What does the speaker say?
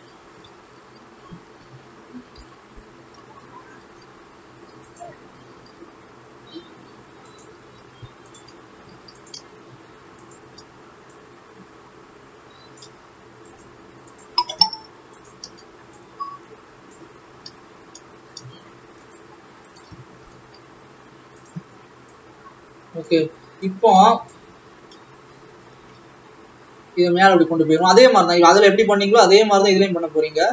Okay, இப்போ இது மேல அப்படி கொண்டு போயிடும். அதே மாதிரி தான் அதுல எப்படி பண்ணீங்களோ அதே மாதிரி தான் இதுலயும் பண்ண போறீங்க.